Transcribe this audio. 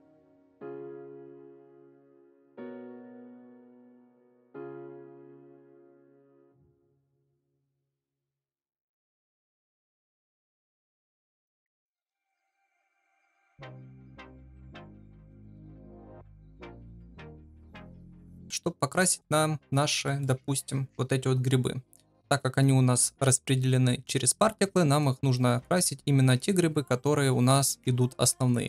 Чтобы покрасить нам наши, допустим, вот эти вот грибы. Так как они у нас распределены через партиклы, нам их нужно красить именно те грибы, которые у нас идут основные.